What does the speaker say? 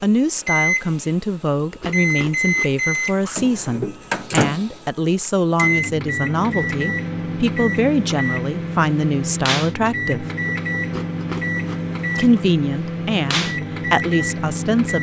A new style comes into vogue and remains in favor for a season, and, at least so long as it is a novelty, people very generally find the new style attractive. Convenient and, at least ostensibly,